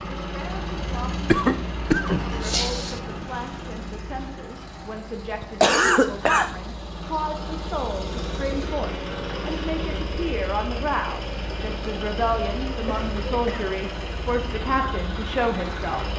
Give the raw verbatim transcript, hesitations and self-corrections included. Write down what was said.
I also thought the roles of the flesh and the senses, when subjected to equal suffering, cause the soul to spring forth, and make it appear on the brow, just as rebellions among the soldiery forced the captain to show himself.